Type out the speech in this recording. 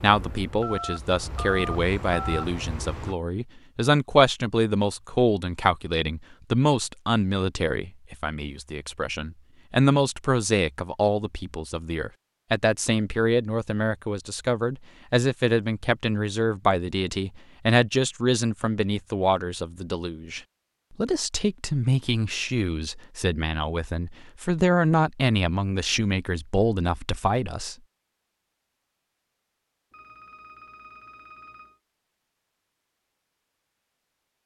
Now the people, which is thus carried away by the illusions of glory, is unquestionably the most cold and calculating, the most unmilitary, if I may use the expression, and the most prosaic of all the peoples of the earth. At that same period, North America was discovered, as if it had been kept in reserve by the deity, and had just risen from beneath the waters of the deluge. "Let us take to making shoes," said Manawyddan, "for there are not any among the shoemakers bold enough to fight us."